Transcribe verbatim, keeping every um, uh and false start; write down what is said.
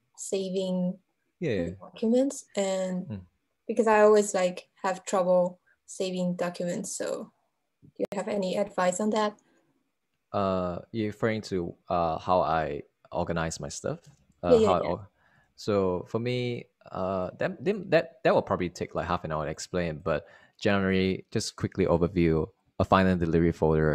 saving yeah. documents, and mm. because I always like have trouble saving documents. So do you have any advice on that? Uh, you're referring to uh, how I organize my stuff? Uh, yeah, yeah, how yeah. I, so for me, uh, that, that, that will probably take like half an hour to explain, but generally just quickly overview a final delivery folder